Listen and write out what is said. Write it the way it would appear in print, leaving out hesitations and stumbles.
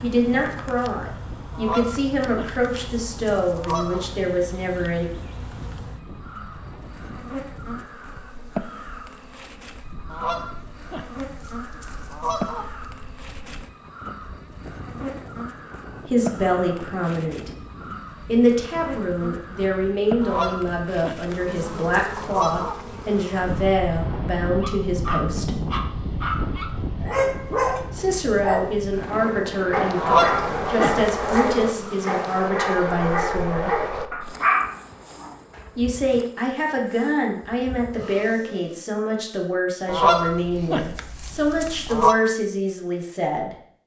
He did not cry. You could see him approach the stove, in which there was never any. His belly prominent. In the tap room, there remained only Mabeuf under his black cloth and Javert bound to his post. Cicero is an arbiter in thought, just as Brutus is an arbiter by the sword. You say, I have a gun, I am at the barricade, so much the worse, I shall remain there. So much the worse is easily said.